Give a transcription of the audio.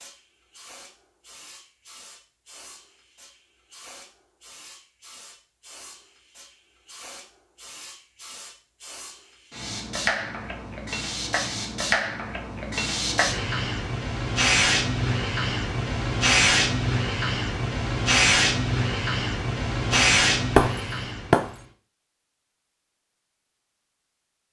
(no speech)